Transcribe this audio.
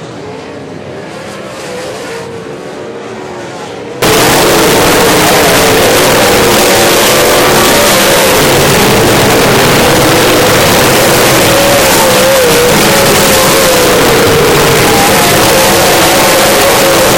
(no speech)